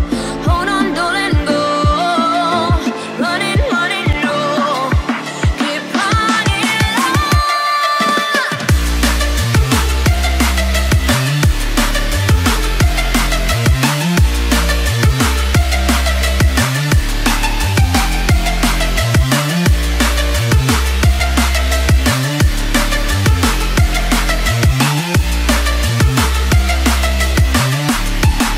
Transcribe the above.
Hold on, don't let go. Running, running low. Keep running